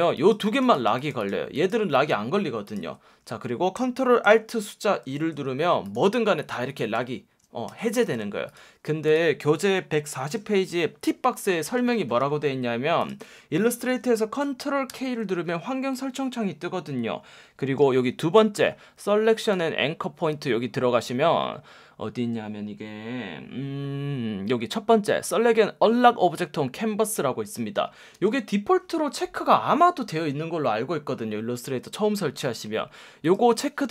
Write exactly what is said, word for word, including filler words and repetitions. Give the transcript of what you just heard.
요 두 개만 락이 걸려요. 얘들은 락이 안 걸리거든요. 자, 그리고 컨트롤 알트 숫자 이를 누르면 뭐든 간에 다 이렇게 락이 어, 해제되는 거예요. 근데 교재 백사십 페이지의 팁박스에 설명이 뭐라고 되어 있냐면 일러스트레이터에서 컨트롤 K를 누르면 환경 설정창이 뜨거든요. 그리고 여기 두 번째 셀렉션 앤 앵커 포인트 여기 들어가시면 어디 있냐면 이게 음 여기 첫 번째 Select and Unlock Object on Canvas라고 있습니다. 요게 디폴트로 체크가 아마도 되어 있는 걸로 알고 있거든요. 일러스트레이터 처음 설치하시면 요거 체크